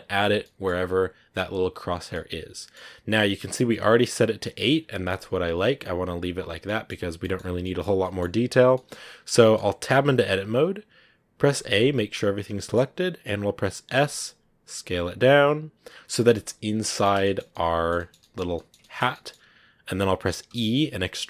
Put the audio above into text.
add it wherever that little crosshair is. Now you can see we already set it to 8, and that's what I like. I want to leave it like that because we don't really need a whole lot more detail. So I'll tab into edit mode, press A, make sure everything's selected, and we'll press S, scale it down so that it's inside our little hat. And then I'll press E and